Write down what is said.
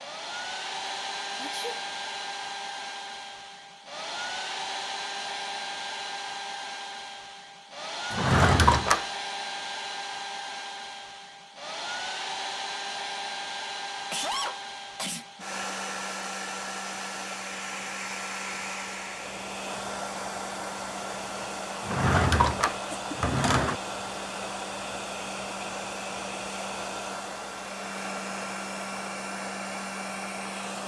Action.